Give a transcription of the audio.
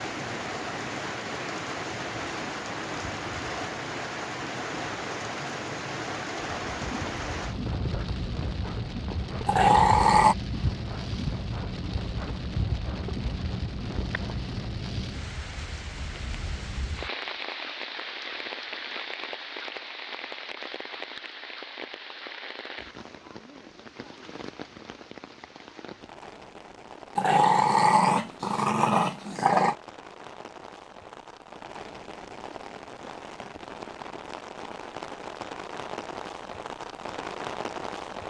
(no speech)